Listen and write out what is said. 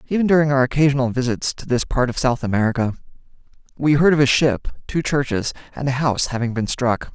Even during our occasional visits to this part of South America, we heard of a ship, 2 churches, and a house having been struck.